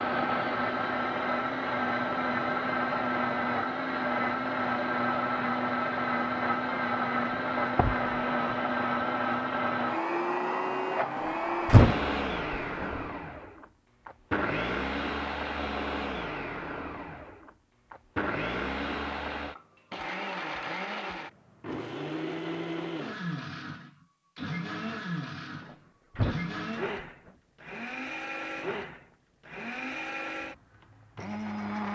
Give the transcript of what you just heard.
(no speech)